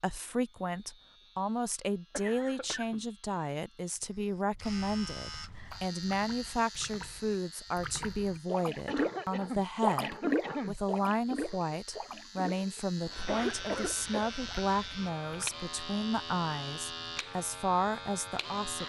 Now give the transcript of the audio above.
a frequent, almost a daily change of diet is to be recommended, and manufactured foods are to be avoided. Crown of the head, with a line of white running from the point of the snub black nose between the eyes as far as the occiput.